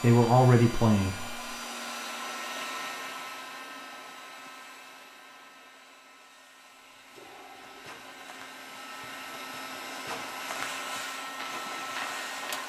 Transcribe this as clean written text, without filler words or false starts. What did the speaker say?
They were already playing.